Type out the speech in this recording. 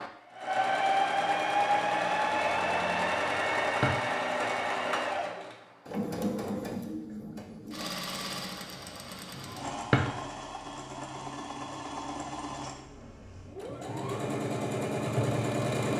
(no speech)